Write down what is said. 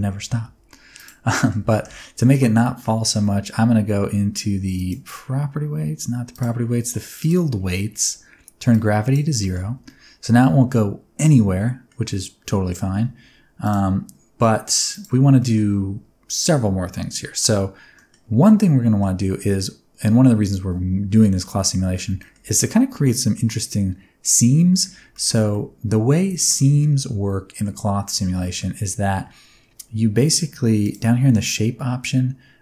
never stop. But to make it not fall so much, I'm going to go into the property weights, not the property weights, the field weights, turn gravity to 0. So now it won't go anywhere, which is totally fine. But we want to do several more things here. So one thing we're going to want to do is, and one of the reasons we're doing this claw simulation, is to kind of create some interesting seams. So the way seams work in the cloth simulation is that you basically, down here in the shape option,